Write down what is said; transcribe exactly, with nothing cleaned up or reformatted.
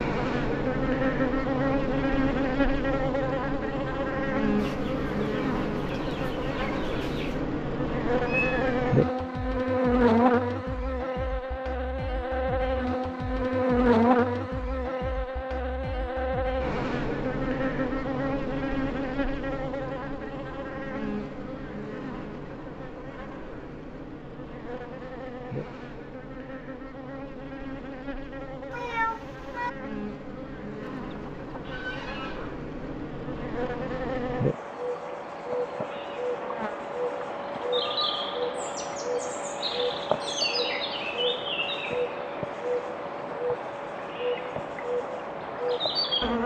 (no speech)